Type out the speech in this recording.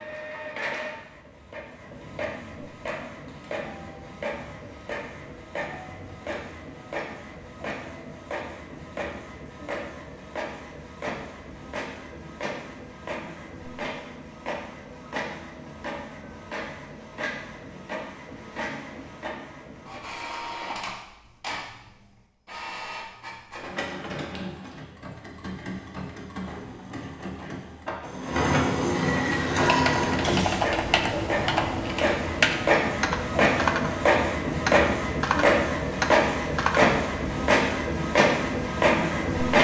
(no speech)